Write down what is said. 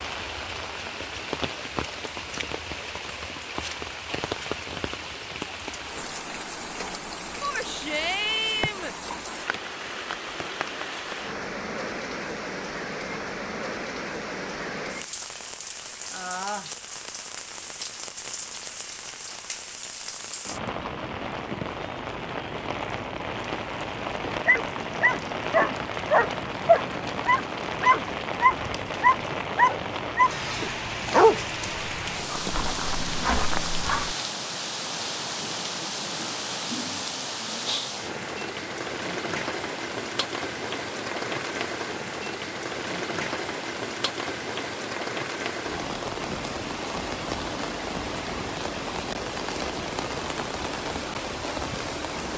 For shame!